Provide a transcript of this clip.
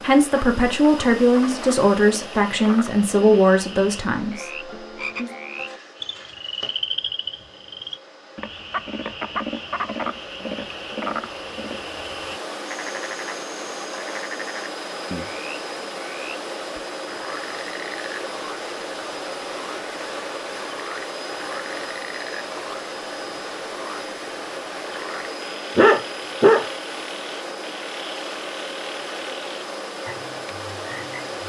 hence the perpetual turbulence, disorders, factions, and civil wars of those times.